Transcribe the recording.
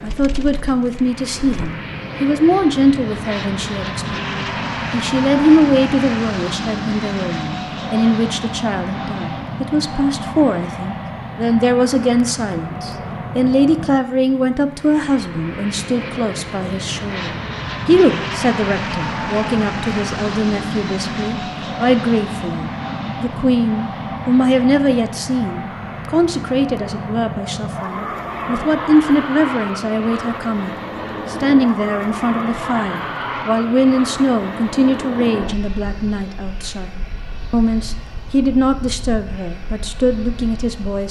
I thought you would come with me to see him." He was more gentle with her than she had expected, and she led him away to the room which had been their own, and in which the child had died. It was past 4, I think. Then there was again silence. Then Lady Clavering went up to her husband and stood close by his shoulder. "You," said the rector, walking up to his elder nephew briskly, "I grieve for you. The Queen, whom I have never yet seen, consecrated as it were by suffering, with what infinite reverence I await her coming, standing there in front of the fire, while wind and snow continue to rage in the black night outside." Moments he did not disturb her, but stood looking at his boys